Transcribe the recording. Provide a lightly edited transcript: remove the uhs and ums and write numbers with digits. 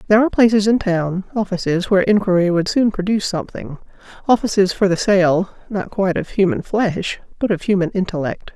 There are places in town, offices, where inquiry would soon produce something. Offices for the sale, not quite of human flesh, but of human intellect.